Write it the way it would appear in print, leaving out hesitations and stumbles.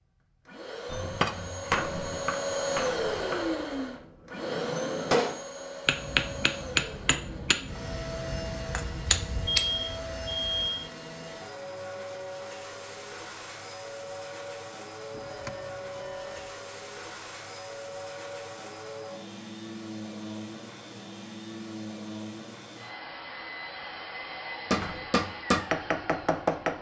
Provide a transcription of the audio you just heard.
(no speech)